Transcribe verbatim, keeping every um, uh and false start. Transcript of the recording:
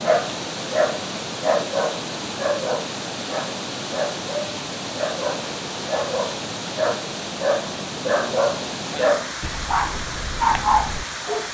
(no speech)